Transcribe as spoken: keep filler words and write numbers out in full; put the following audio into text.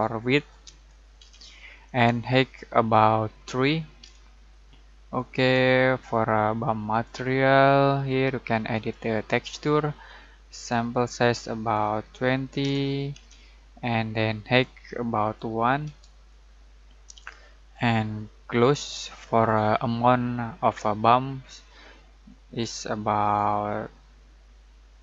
width and height about three. Okay, for a bump material here you can edit the texture. Sample size about twenty and then height about one, and close for uh, amount of a bump is about